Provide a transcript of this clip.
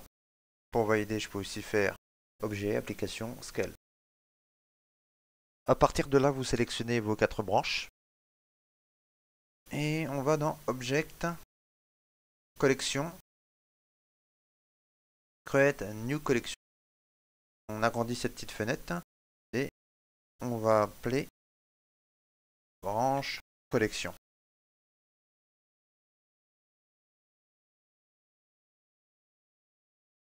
Pour valider, je peux aussi faire Objet, Application, Scale. À partir de là, vous sélectionnez vos 4 branches. Et on va dans Object, Collection, Create a New Collection. On agrandit cette petite fenêtre et on va appeler branche collection.